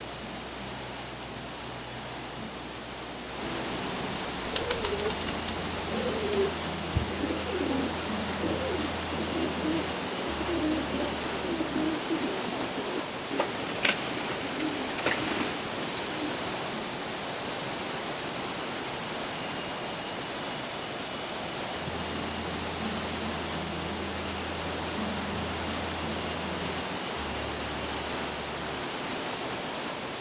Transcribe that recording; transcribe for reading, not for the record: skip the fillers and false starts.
(no speech)